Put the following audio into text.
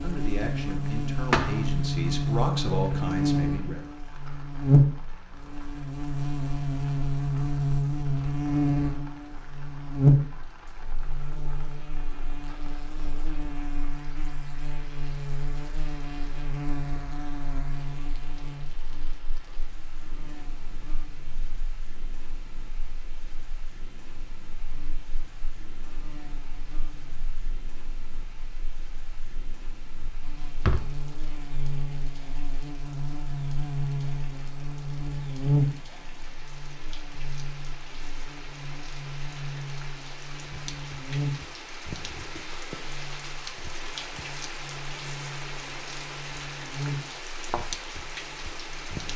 Under the action of internal agencies, rocks of all kinds may be rare.